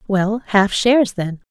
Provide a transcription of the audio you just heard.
Well, half shares then.